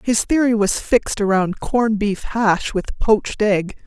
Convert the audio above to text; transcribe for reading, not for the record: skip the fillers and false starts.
His theory was fixed around corned beef hash with poached egg.